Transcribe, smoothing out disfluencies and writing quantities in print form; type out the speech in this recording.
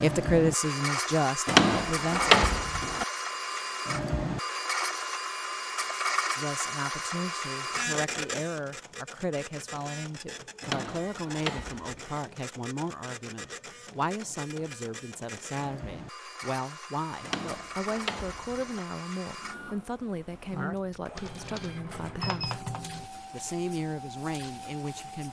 If the criticism is just, it prevents it. Thus, an opportunity to correct the error our critic has fallen into. But our clerical neighbor from Oak Park has one more argument. Why is Sunday observed instead of Saturday? Well, why? Well, I waited for a quarter of an hour or more, and suddenly there came a noise like people struggling inside the house. The same era of his reign in which he can